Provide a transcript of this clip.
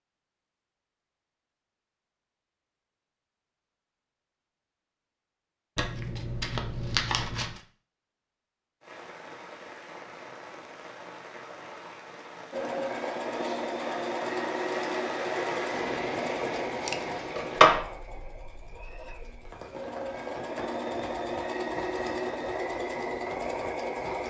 (no speech)